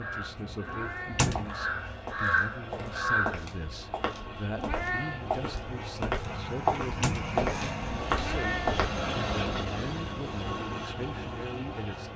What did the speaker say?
consciousness of earthly things, he never lost sight of this, that through desolate silence, open as they would be to search, and in the many woodland, stationary in its